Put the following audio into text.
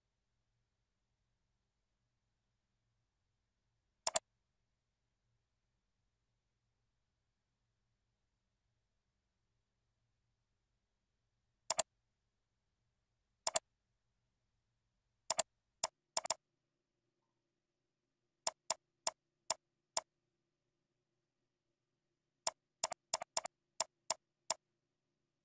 (no speech)